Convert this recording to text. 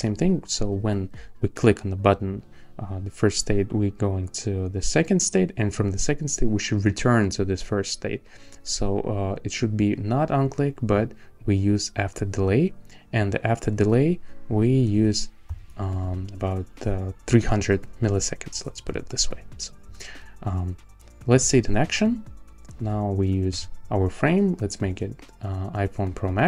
same thing. So when we click on the button, the first state, we're going to the second state, and from the second state we should return to this first state. So it should be not on click, but we use after delay, and the after delay we use about 300 milliseconds, let's put it this way. So let's see it in action. Now we use our frame. Let's make it iPhone Pro Max.